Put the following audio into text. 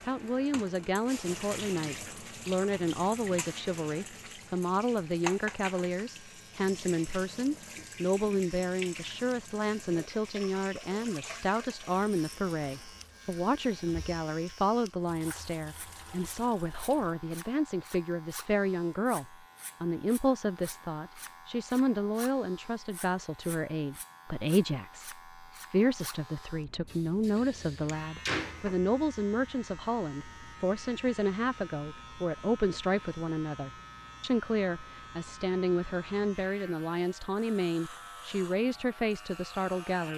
Count William was a gallant and courtly knight, learned in all the ways of chivalry, the model of the younger cavaliers, handsome in person, noble in bearing, the surest lance in the tilting yard, and the stoutest arm in the foray. The watchers in the gallery followed the lion's stare, and saw with horror the advancing figure of this fair young girl. On the impulse of this thought, she summoned a loyal and trusted vassal to her aid. But Ajax, fiercest of the three, took no notice of the lad, for the nobles and merchants of Holland, 4 centuries and a half ago, were at open strife with one another. And clear, as standing with her hand buried in the lion's tawny mane, she raised her face to the startled gallery.